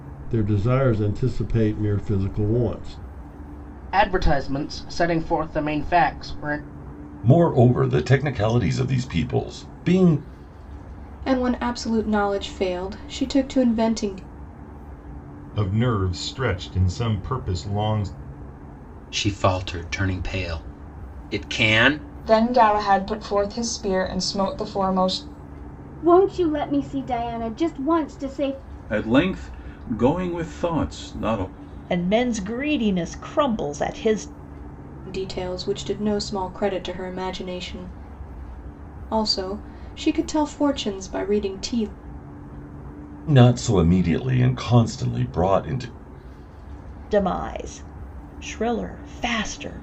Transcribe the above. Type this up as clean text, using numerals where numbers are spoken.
Their desires anticipate mere physical wants. Advertisements setting forth the main facts were... Moreover, the technicalities of these peoples, being... And when absolute knowledge failed, she took to inventing... Of nerves stretched in some purpose long... She faltered, turning pale. It can? Then Galahad put forth his spear and smote the foremost. Won't you let me see Diana just once to say... At length, going with thoughts, not... And men's greediness crumbles at his... Details which did no small credit to her imagination. Also, she could tell fortunes by reading tea. Not so immediately and constantly brought into... Demise. Shriller, faster,